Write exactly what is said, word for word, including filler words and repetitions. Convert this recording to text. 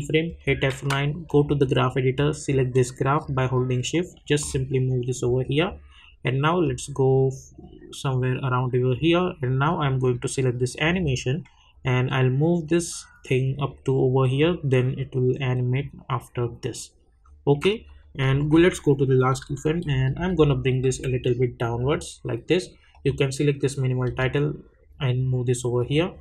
frame, hit F nine, go to the graph editor, select this graph by holding shift, just simply move this over here. And now let's go somewhere around over here, and now I'm going to select this animation and I'll move this thing up to over here, then it will animate after this. Okay, and go, let's go to the last keyframe, and I'm gonna bring this a little bit downwards like this. You can select this minimal title and move this over here.